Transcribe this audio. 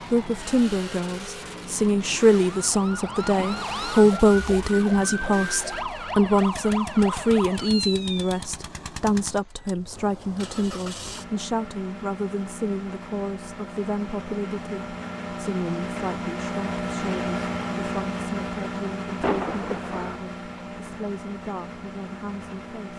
group of timber girls, singing shrilly the songs of the day, called boldly to him as he passed, and one of them, more free and easy than the rest, danced up to him, striking her timbrels, and shouting rather than singing the chorus of the then popular ditty, singing slightly shrugged his shoulders, the fronts and the curtain and talking good fire, disclosing a dark and rather handsome face